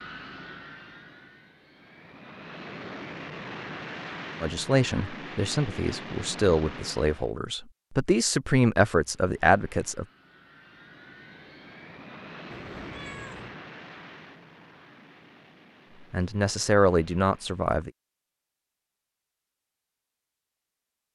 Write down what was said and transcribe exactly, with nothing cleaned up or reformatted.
legislation, their sympathies were still with the slaveholders. But these supreme efforts of the advocates of and necessarily do not survive